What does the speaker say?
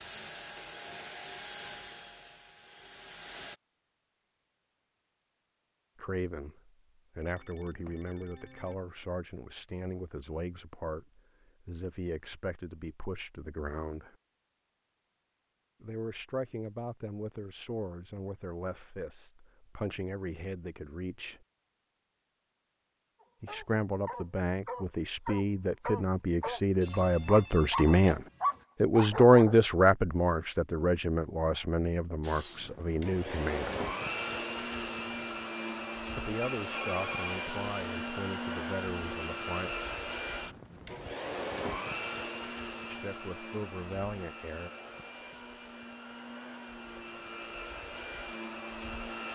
Craven, and afterward he remembered that the color sergeant was standing with his legs apart, as if he expected to be pushed to the ground. They were striking about them with their swords and with their left fists, punching every head they could reach. He scrambled up the bank with a speed that could not be exceeded by a bloodthirsty man. It was during this rapid march that the regiment lost many of the marks of a new commander. But the others stopped in reply and pointed to the veterans on the flanks. Stepped with over-valiant air.